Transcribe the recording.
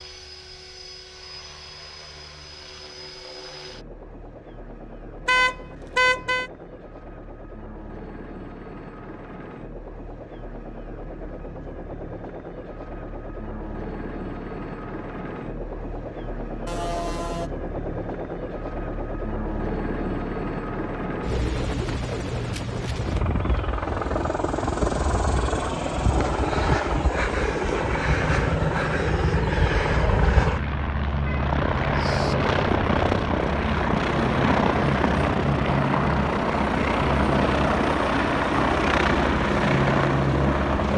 (no speech)